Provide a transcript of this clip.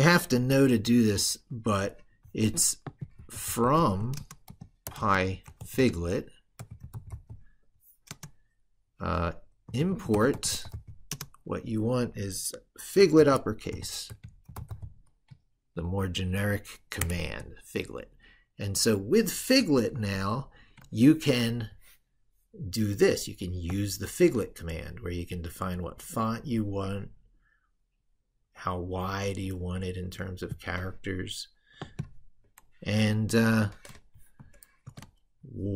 have to know to do this, but it's from PyFiglet import. What you want is Figlet uppercase, the more generic command, Figlet. And so with Figlet now, you can do this. You can use the Figlet command where you can define what font you want, how wide you want it in terms of characters, and